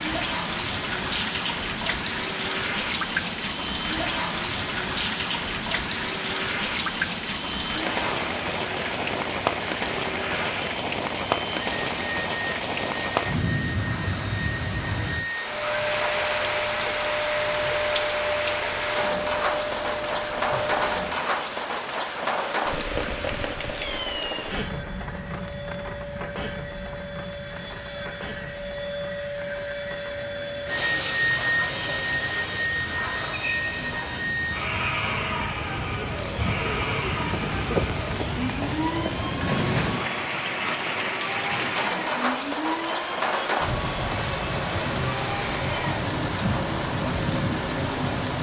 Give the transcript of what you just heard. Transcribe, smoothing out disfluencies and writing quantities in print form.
(no speech)